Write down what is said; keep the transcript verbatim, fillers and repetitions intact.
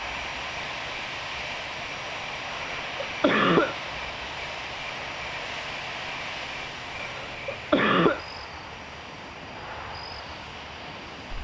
(no speech)